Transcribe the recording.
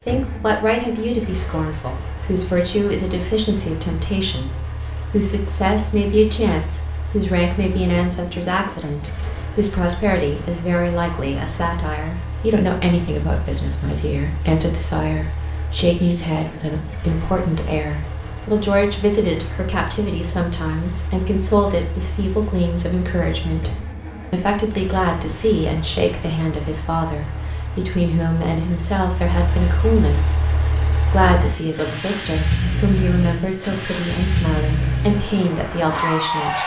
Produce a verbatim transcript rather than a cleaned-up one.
Think, what right have you to be scornful, whose virtue is a deficiency of temptation, whose success may be a chance, whose rank may be an ancestor's accident, whose prosperity is very likely a satire? You don't know anything about business, my dear, answered the sire, shaking his head with an important air. Little George visited her captivity sometimes, and consoled it with feeble gleams of encouragement, affectedly glad to see and shake the hand of his father, between whom and himself there had been a coolness, glad to see his little sister, whom he remembered so pretty and smiling, and pained at the alteration which